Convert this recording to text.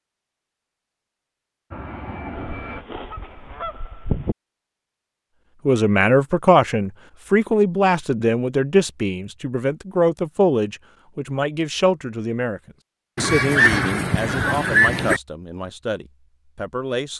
Who, as a matter of precaution, frequently blasted them with their disc beams to prevent the growth of foliage which might give shelter to the Americans. Sitting reading, as is often my custom, in my study. Pepper lay